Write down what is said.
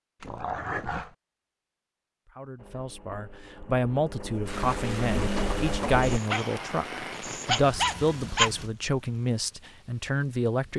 Powdered feldspar by a multitude of coughing men, each guiding a little truck. The dust filled the place with a choking mist and turned the electric